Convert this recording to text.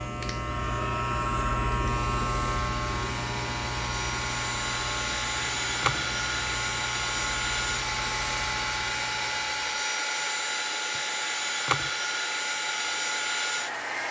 (no speech)